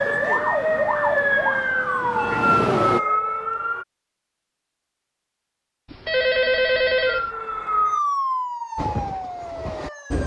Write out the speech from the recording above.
(no speech)